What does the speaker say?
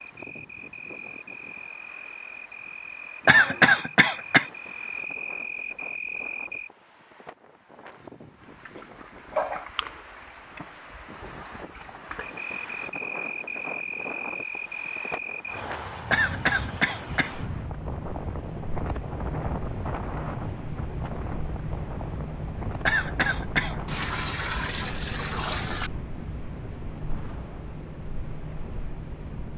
(no speech)